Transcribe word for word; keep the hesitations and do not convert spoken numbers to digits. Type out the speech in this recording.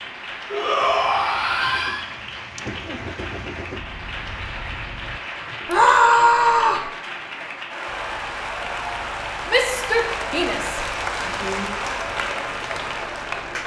Mister Penis.